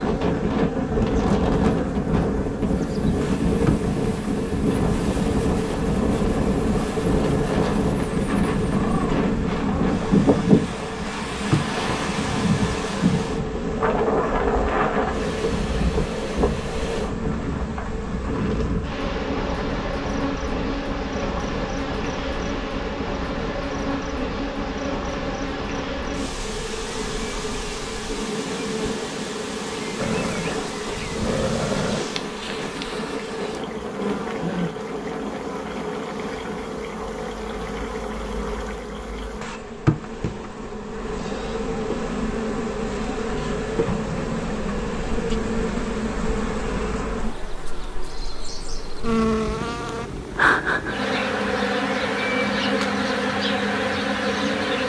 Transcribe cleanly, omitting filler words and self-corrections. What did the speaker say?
(no speech)